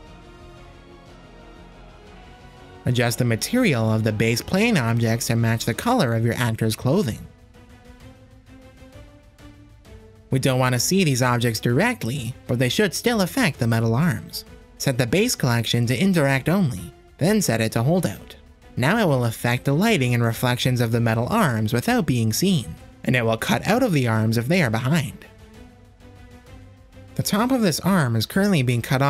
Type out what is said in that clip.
Adjust the material of the base plane objects to match the color of your actor's clothing. We don't want to see these objects directly, but they should still affect the metal arms. Set the base collection to indirect only, then set it to holdout. Now it will affect the lighting and reflections of the metal arms without being seen, and it will cut out of the arms if they are behind. The top of this arm is currently being cut off